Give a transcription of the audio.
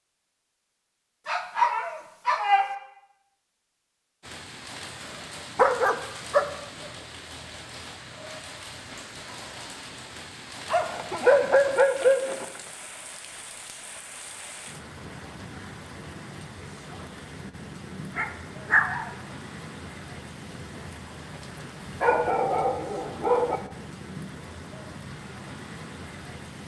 (no speech)